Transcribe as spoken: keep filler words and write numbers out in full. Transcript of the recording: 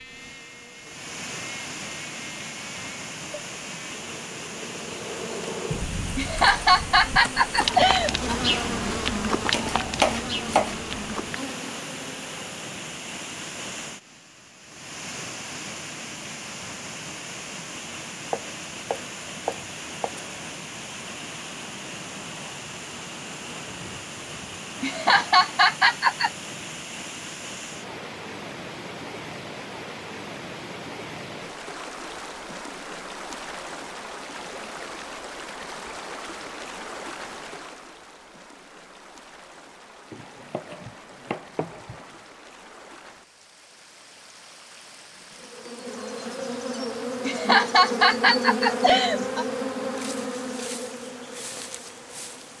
Ha ha ha ha ha!